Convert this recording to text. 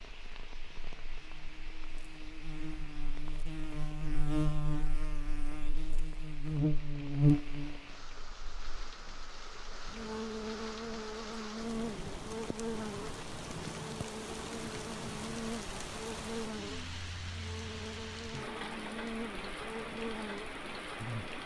(no speech)